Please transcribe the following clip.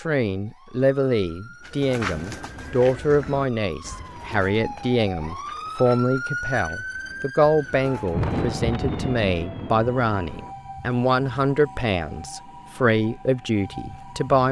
Catherine Leveille d'Enghien, daughter of my niece, Harriet d'Enghien, formerly Capel, the gold bangle presented to me by the Rani, and £100, free of duty, to buy